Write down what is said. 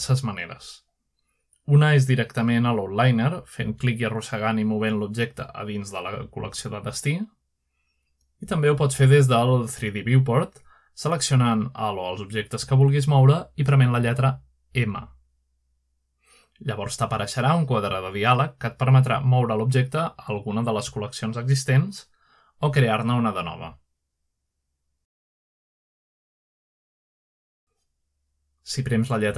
diverses maneres. Una és directament a l'outliner, fent clic i arrossegant i movent l'objecte a dins de la col·lecció de destí. I també ho pots fer des del 3D Viewport, seleccionant els objectes que vulguis moure i prement la lletra M. Llavors t'apareixerà un quadre de diàleg que et permetrà moure l'objecte a alguna de les col·leccions existents o crear-ne una de nova. Si prems la lletra